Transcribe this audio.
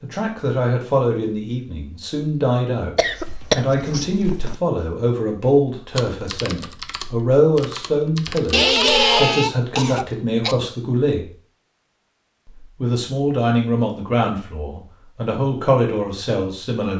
The track that I had followed in the evening soon died out, and I continued to follow over a bald turf ascent a row of stone pillars, such as had conducted me across the Goulet. With a small dining room on the ground floor, and a whole corridor of cells similar